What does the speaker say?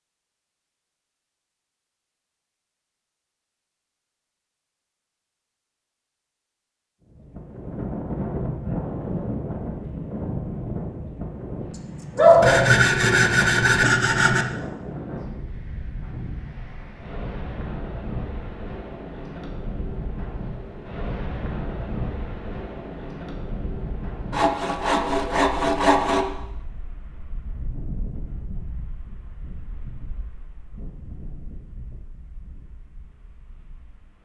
(no speech)